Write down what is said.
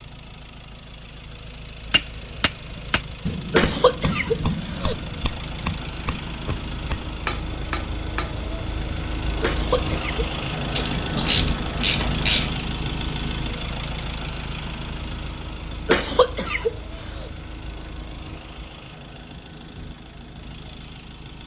(no speech)